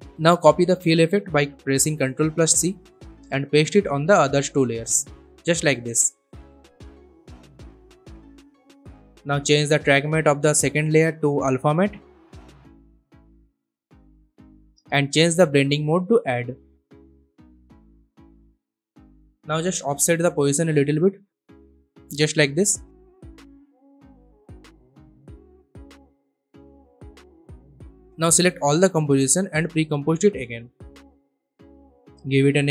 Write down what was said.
Now copy the fill effect by pressing Ctrl+C and paste it on the other 2 layers, just like this. Now change the track matte of the second layer to alpha matte and change the blending mode to add. Now just offset the position a little bit, just like this. Now select all the composition and pre-compose it again. Give it a name.